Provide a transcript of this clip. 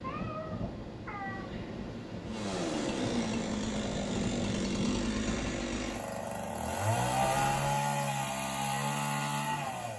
(no speech)